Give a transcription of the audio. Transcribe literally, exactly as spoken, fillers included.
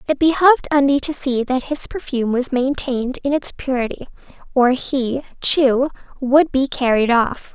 It behoved Undy to see that his perfume was maintained in its purity, or he, Chu, would be carried off.